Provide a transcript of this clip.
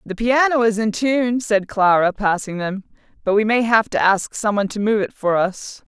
"The piano is in tune," said Clara, passing them, "but we may have to ask someone to move it for us."